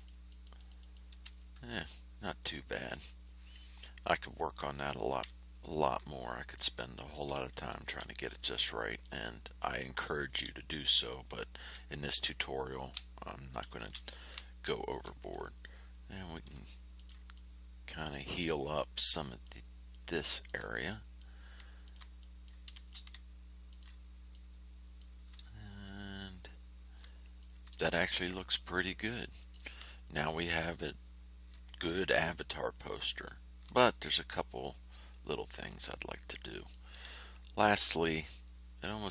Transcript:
Not too bad. I could work on that a lot more. I could spend a whole lot of time trying to get it just right, and I encourage you to do so, but in this tutorial I'm not going to go overboard. And we can kind of heal up some of this area. And that actually looks pretty good. Now we have a good avatar poster, but there's a couple little things I'd like to do. Lastly, it almost